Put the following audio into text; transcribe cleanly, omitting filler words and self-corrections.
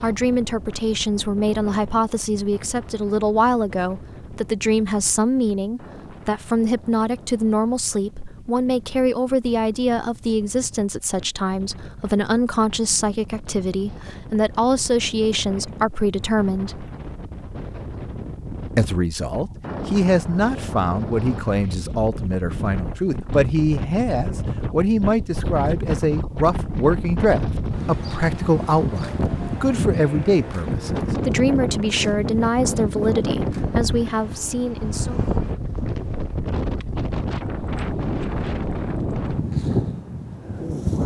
Our dream interpretations were made on the hypotheses we accepted a little while ago, that the dream has some meaning, that from the hypnotic to the normal sleep, one may carry over the idea of the existence at such times of an unconscious psychic activity, and that all associations are predetermined. As a result, he has not found what he claims is ultimate or final truth, but he has what he might describe as a rough working draft, a practical outline, good for everyday purposes. The dreamer, to be sure, denies their validity, as we have seen in so many.